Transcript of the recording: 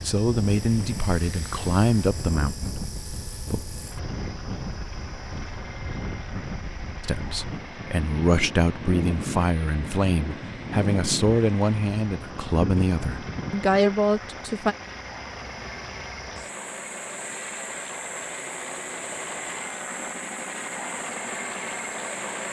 So the maiden departed and climbed up the mountain. Steps, and rushed out breathing fire and flame, having a sword in one hand and a club in the other. Firebolt to find.